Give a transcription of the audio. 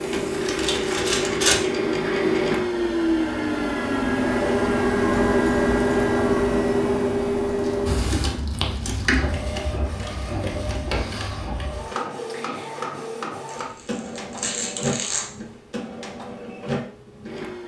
(no speech)